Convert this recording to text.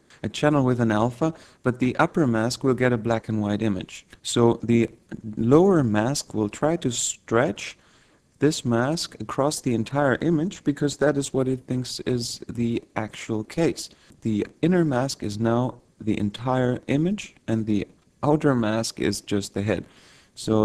a channel with an alpha, but the upper mask will get a black and white image. So the lower mask will try to stretch this mask across the entire image because that is what it thinks is the actual case. The inner mask is now the entire image and the outer mask is just the head. So